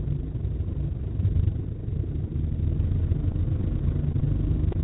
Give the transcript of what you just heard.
(no speech)